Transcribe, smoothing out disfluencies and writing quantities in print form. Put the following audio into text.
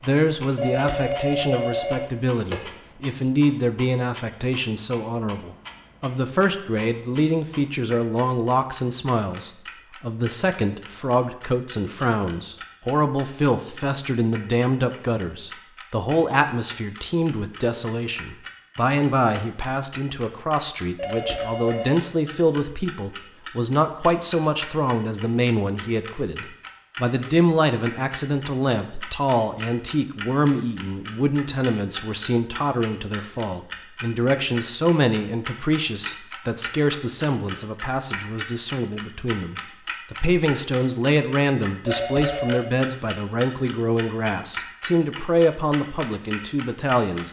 Theirs was the affectation of respectability, if indeed there be an affectation so honorable. Of the first grade, the leading features are long locks and smiles. Of the second, frogged coats and frowns. Horrible filth festered in the dammed-up gutters. The whole atmosphere teemed with desolation. By and by he passed into a cross-street which, although densely filled with people, was not quite so much thronged as the main one he had quitted. By the dim light of an accidental lamp, tall, antique, worm-eaten, wooden tenements were seen tottering to their fall, in directions so many and capricious that scarce the semblance of a passage was discernible between them. The paving stones lay at random, displaced from their beds by the rankly growing grass, seemed to prey upon the public in 2 battalions,